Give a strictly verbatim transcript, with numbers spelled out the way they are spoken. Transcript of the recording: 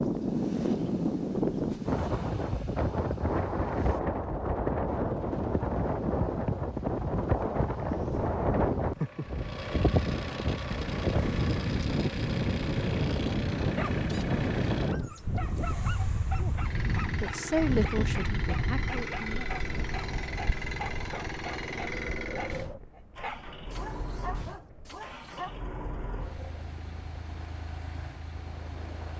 But so little should have been accurately measured.